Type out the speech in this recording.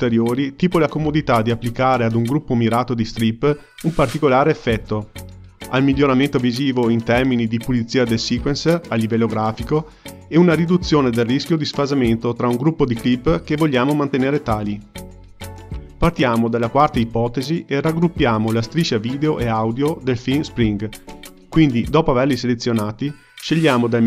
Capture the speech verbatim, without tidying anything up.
ulteriori, tipo la comodità di applicare ad un gruppo mirato di strip un particolare effetto, al miglioramento visivo in termini di pulizia del sequence a livello grafico e una riduzione del rischio di sfasamento tra un gruppo di clip che vogliamo mantenere tali. Partiamo dalla quarta ipotesi e raggruppiamo la striscia video e audio del film Spring, quindi dopo averli selezionati scegliamo dal